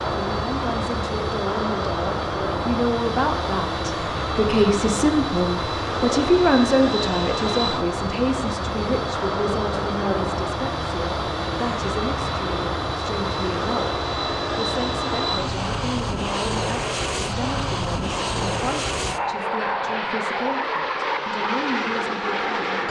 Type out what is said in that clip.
You know all about that. The case is simple, but if he runs overtime at his office and hastens to be rich with the result of a nervous dyspepsia, that is a mystery, strangely enough. The sense of equity and things in our own actions is damaging on this vital, which is the actual physical act, and I know you reasonably can.